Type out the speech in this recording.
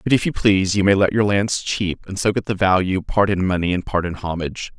But if you please, you may let your lands cheap, and so get the value part in money and part in homage.